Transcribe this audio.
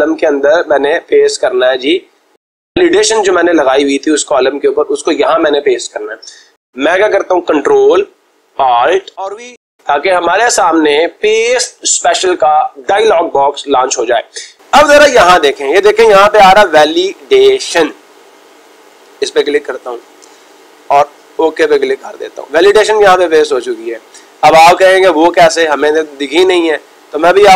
Column के अंदर मैंने पेस्ट करना है जी, वैलिडेशन जो मैंने लगाई हुई थी उस कॉलम के ऊपर, उसको यहाँ मैंने पेस्ट करना है। मैं क्या करता हूँ, कंट्रोल ऑल्ट और वी, ताकि हमारे सामने पेस्ट स्पेशल का डायलॉग बॉक्स लॉन्च हो जाए। अब जरा यहाँ देखें, ये देखें यहाँ पे आ रहा वैलिडेशन, इस पे क्लिक करता हूँ और ओके पे क्लिक कर देता हूँ। वैलिडेशन यहाँ पे पेस्ट हो चुकी है। अब आप कहेंगे वो कैसे, हमें दिखी नहीं है, तो मैं भी